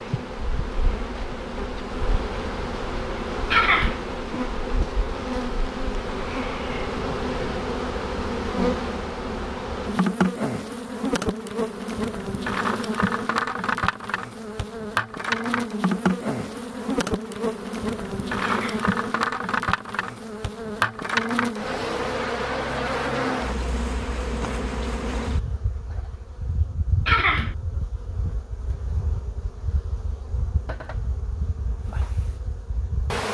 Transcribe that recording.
(no speech)